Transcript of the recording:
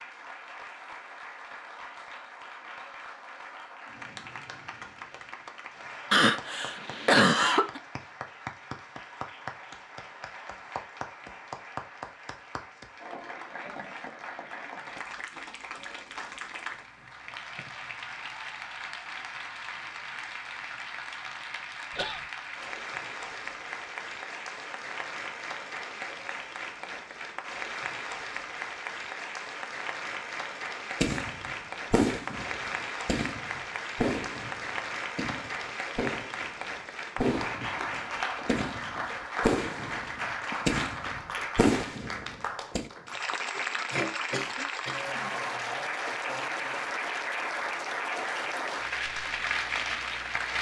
(no speech)